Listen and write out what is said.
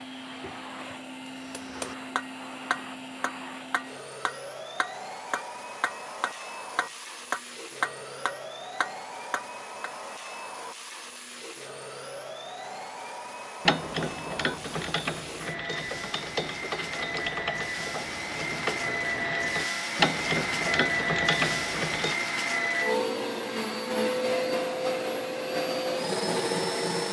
(no speech)